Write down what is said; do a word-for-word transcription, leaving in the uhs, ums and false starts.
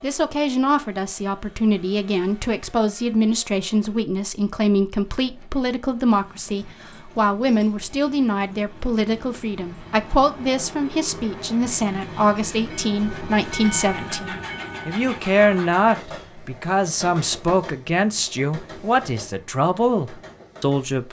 This occasion offered us the opportunity again to expose the administration's weakness in claiming complete political democracy while women were still denied their political freedom. I quote this from his speech in the Senate, August eighteenth, nineteen seventeen. If you care not, because some spoke against you, what is the trouble? Soldier